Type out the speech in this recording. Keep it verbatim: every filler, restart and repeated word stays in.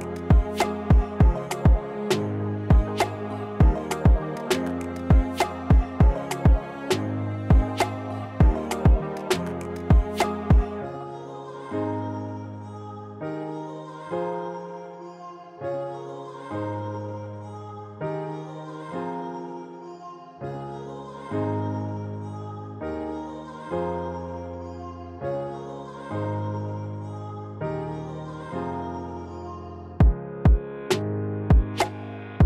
(no speech)